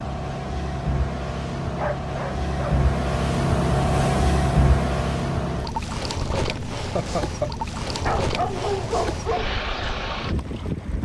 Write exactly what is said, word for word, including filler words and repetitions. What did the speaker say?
(no speech)